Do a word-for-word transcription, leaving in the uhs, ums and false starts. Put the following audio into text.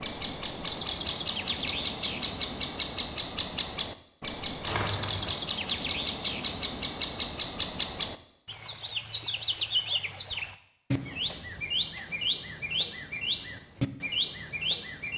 (no speech)